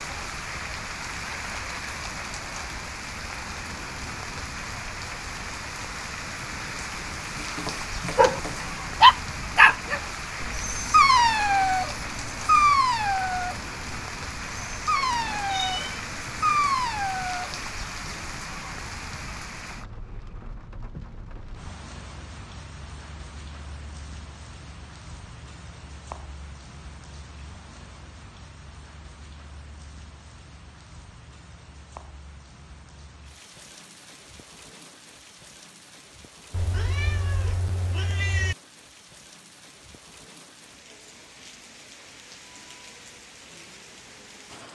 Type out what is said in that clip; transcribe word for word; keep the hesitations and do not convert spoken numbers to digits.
(no speech)